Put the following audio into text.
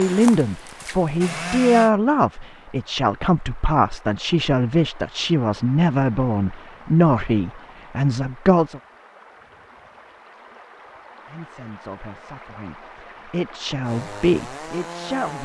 Linden, for his dear love. It shall come to pass that she shall wish that she was never born, nor he, and the gods of incense of her suffering. It shall be, it shall be.